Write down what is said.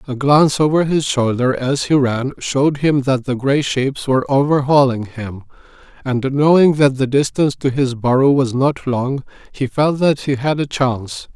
A glance over his shoulder as he ran showed him that the gray shapes were overhauling him, and knowing that the distance to his burrow was not long, he felt that he had a chance.